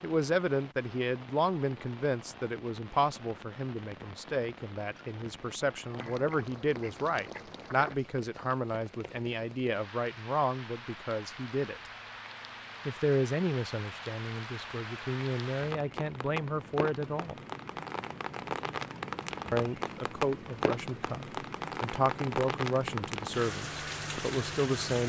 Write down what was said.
It was evident that he had long been convinced that it was impossible for him to make a mistake, and that, in his perception, whatever he did was right, not because it harmonized with any idea of right and wrong, but because he did it. If there is any misunderstanding and discord between you and Mary, I can't blame her for it at all. Wearing a coat of Russian cut, and talking broken Russian to the servants, but was still the same